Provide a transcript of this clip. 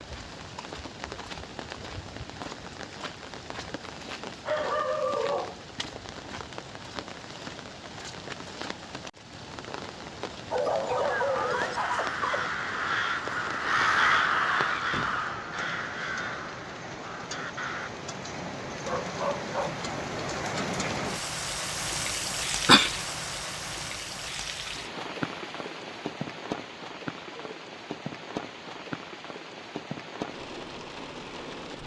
(no speech)